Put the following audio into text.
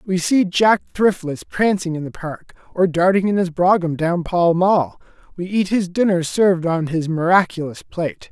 We see Jack Thriftless prancing in the park, or darting in his brougham down Pall Mall. We eat his dinner served on his miraculous plate.